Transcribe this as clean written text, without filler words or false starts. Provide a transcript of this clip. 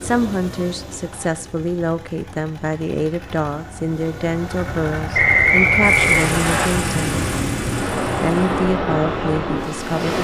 Some hunters successfully locate them by the aid of dogs in their dens or burrows and capture them in the daytime. Many of the above may be discovered